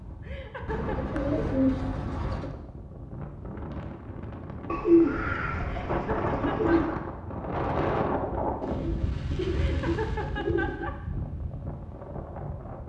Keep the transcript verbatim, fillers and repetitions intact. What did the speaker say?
(no speech)